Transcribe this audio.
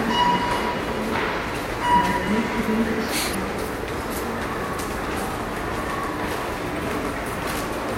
(no speech)